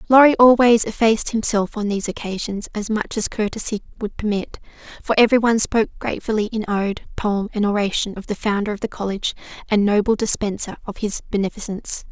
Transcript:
Laurie always effaced himself on these occasions as much as courtesy would permit, for everyone spoke gratefully in ode, poem and oration of the founder of the college and noble dispenser of his beneficence.